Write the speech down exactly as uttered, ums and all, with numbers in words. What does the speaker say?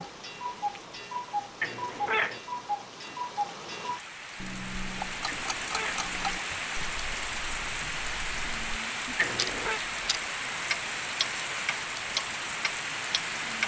(no speech)